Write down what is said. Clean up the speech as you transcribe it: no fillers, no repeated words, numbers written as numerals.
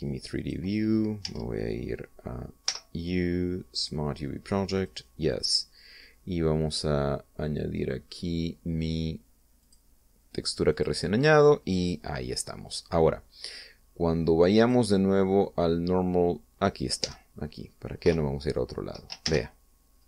Give me 3D view. Voy a ir a Smart UV Project. Yes. Y vamos a añadir aquí mi textura que recién añado. Y ahí estamos. Ahora, cuando vayamos de nuevo al normal, aquí está. Aquí. ¿Para qué no vamos a ir a otro lado? Vea.